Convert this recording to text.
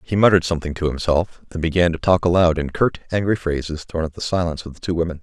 He muttered something to himself, then began to talk aloud in curt, angry phrases thrown at the silence of the two women.